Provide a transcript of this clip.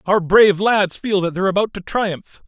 Our brave lads feel that they're about to triumph.